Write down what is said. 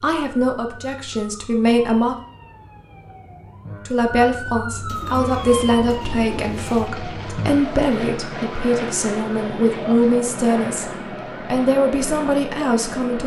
I have no objections to be made among to La Belle France out of this land of plague and fog, and buried, repeated Sir Norman with gloomy sternness. And there will be somebody else coming to